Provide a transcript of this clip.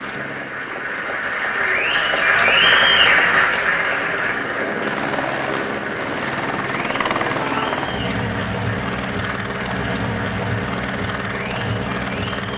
(no speech)